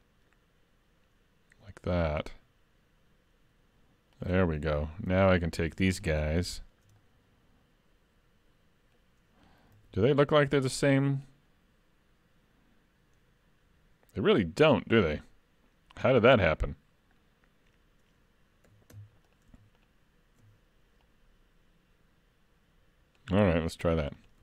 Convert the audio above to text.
Like that. There we go. Now I can take these guys. Do they look like they're the same? They really don't, do they? How did that happen? Alright, let's try that.